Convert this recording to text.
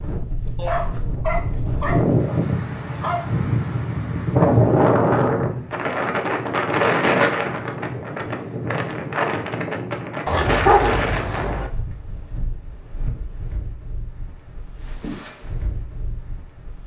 (no speech)